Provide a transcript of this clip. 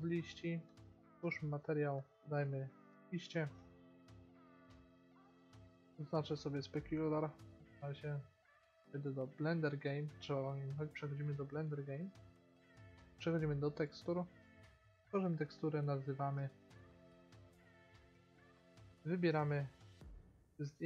liści. Twórzmy materiał, dajmy liście. Zaznaczę sobie Specular. W razie idę do Blender Game. Trzeba pamiętać, przechodzimy do Blender Game. Przechodzimy do tekstur. Tworzymy teksturę, nazywamy. Wybieramy